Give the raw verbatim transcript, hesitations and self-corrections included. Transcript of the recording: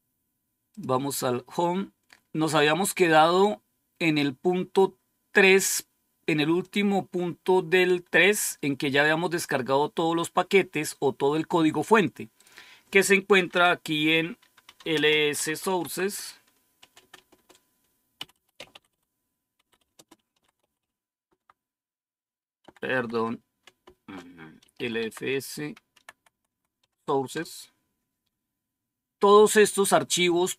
Vamos al home. Nos habíamos quedado en el punto tres, en el último punto del tres, en que ya habíamos descargado todos los paquetes o todo el código fuente, que se encuentra aquí en ls sources. Perdón, lfs sources. Todos estos archivos